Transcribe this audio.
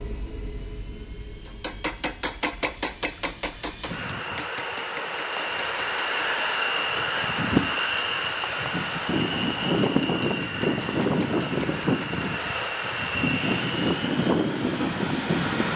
(no speech)